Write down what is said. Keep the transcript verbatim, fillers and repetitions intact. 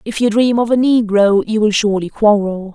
If you dream of a Negro, you will surely quarrel.